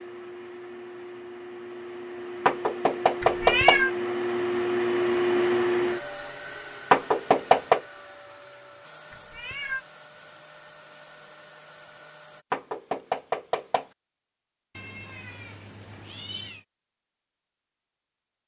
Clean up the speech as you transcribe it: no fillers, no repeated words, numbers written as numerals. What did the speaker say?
(no speech)